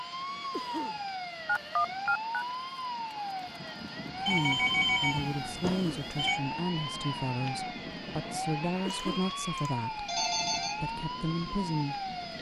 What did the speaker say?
And they would have slain Sir Tristram and his 2 fellows, but Sir Darras would not suffer that, but kept them in prison,